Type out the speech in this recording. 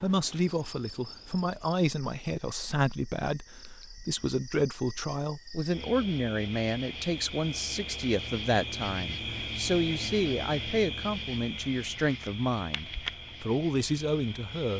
I must leave off a little, for my eyes and my head are sadly bad. This was a dreadful trial. With an ordinary man it takes 1/60th of that time. So you see, I pay a compliment to your strength of mind. For all this is owing to her.